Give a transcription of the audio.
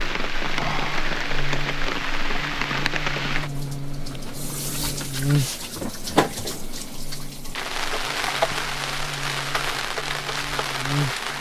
(no speech)